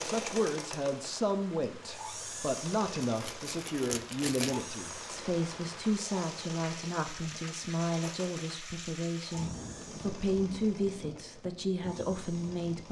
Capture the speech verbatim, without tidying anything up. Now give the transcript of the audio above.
Such words had some weight, but not enough to secure unanimity. His face was too sad to lighten up into a smile at Olga's preparation for paying two visits that she had often made